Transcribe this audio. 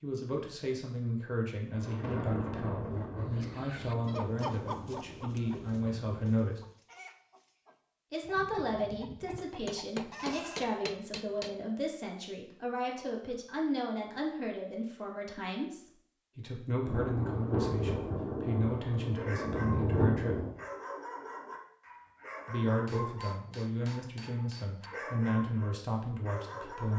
He was about to say something encouraging as he held a bag of towel, when his eye fell on the other end of it, which, indeed, I myself had noticed. Is not the levity, dissipation, and extravagance of the women of this century arrived to a pitch unknown and unheard of in former times? He took no part in the conversation, paid no attention to us upon the entire trip. The yard, both of them, while you and Mr. Jameson and Manton were stopping to watch the people